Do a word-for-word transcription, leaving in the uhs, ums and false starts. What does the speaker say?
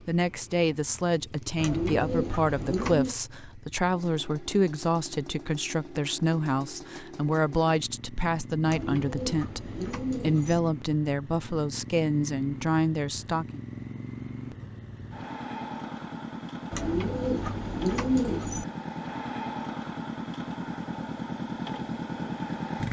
The next day the sledge attained the upper part of the cliffs. The travelers were too exhausted to construct their snow house, and were obliged to pass the night under the tent, enveloped in their buffalo skins and drying their stockings.